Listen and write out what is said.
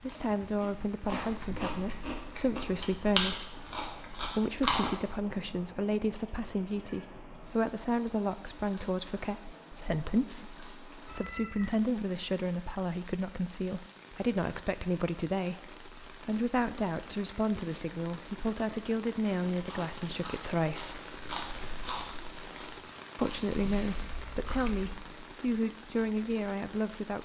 This time the door opened upon a handsome cabinet, sumptuously furnished, in which was seated upon cushions a lady of surpassing beauty, who at the sound of the lock sprang towards Fouquet. "Sentence?" said the superintendent with a shudder and a pallor he could not conceal. "I did not expect anybody today." And without doubt, to respond to the signal, he pulled out a gilded nail near the glass and shook it thrice. "Fortunately no. But tell me, you who during a year I have loved without